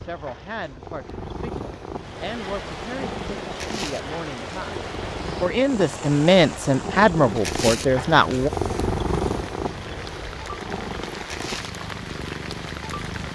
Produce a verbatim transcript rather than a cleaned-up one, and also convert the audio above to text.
Several had departed for Springfield and were preparing to take the sea at morning tide. For in this immense and admirable port there is not one